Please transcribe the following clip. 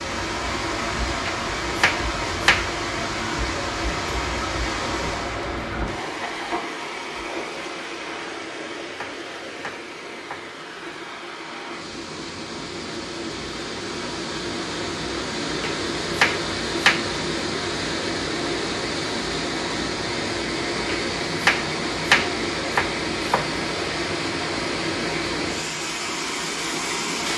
(no speech)